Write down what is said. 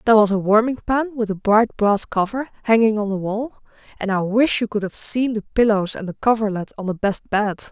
There was a warming pan with a bright brass cover hanging on the wall, and I wish you could have seen the pillows and the coverlet on the best bed.